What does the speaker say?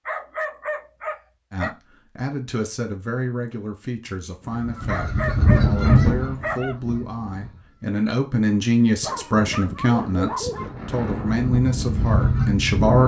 Added to a set of very regular features, a fine effect, while a clear, full blue eye and an open, ingenuous expression of countenance told of manliness of heart and chivalric